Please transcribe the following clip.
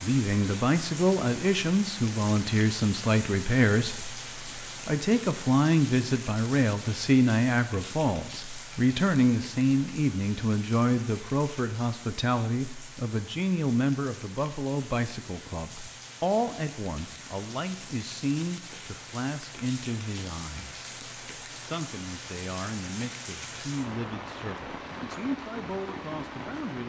Leaving the bicycle at Isham's, who volunteers some slight repairs, I take a flying visit by rail to see Niagara Falls, returning the same evening to enjoy the proffered hospitality of a genial member of the Buffalo Bicycle Club. All at once, a light is seen to flash into his eyes, sunken as they are in the midst of two livid circles. "It seems I bowled across the boundary